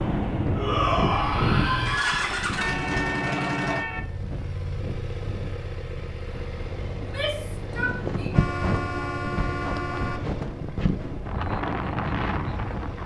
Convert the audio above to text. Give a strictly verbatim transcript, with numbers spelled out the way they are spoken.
(no speech)